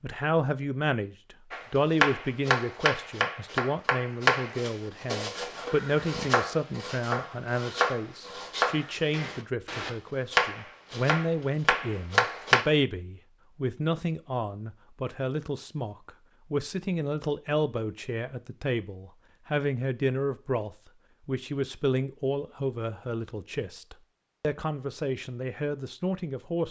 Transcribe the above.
But how have you managed?" Dolly was beginning to question as to what name the little girl would have, but noticing a sudden frown on Anna's face she changed the drift of her question. When they went in, the baby, with nothing on but her little smock, was sitting in a little elbow chair at the table, having her dinner of broth which she was spilling all over her little chest. In their conversation they heard the snorting of horses